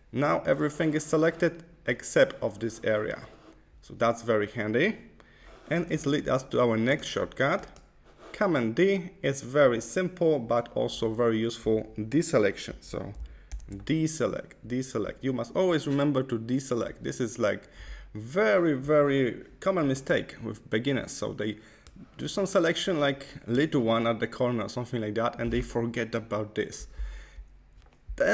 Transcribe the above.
Now everything is selected except of this area. So that's very handy. And it leads us to our next shortcut. Command D is very simple, but also very useful deselection. So deselect, deselect. You must always remember to deselect. This is like very common mistake with beginners. So they do some selection like little one at the corner, something like that, and they forget about this.